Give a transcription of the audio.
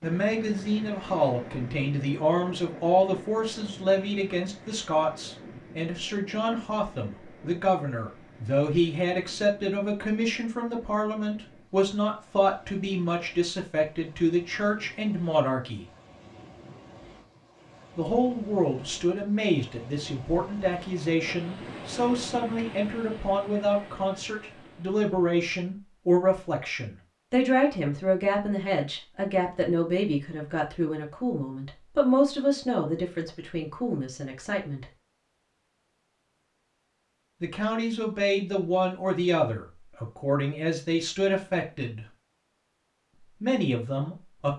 The magazine of Hull contained the arms of all the forces levied against the Scots, and Sir John Hotham, the governor, though he had accepted of a commission from the Parliament, was not thought to be much disaffected to the Church and monarchy. The whole world stood amazed at this important accusation, so suddenly entered upon without concert, deliberation, or reflection. They dragged him through a gap in the hedge, a gap that no baby could have got through in a cool moment, but most of us know the difference between coolness and excitement. The counties obeyed the one or the other, according as they stood affected. Many of them,